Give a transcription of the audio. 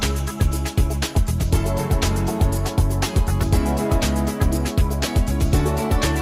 (no speech)